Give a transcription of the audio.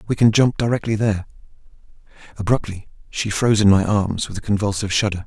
We can jump directly there." Abruptly, she froze in my arms with a convulsive shudder.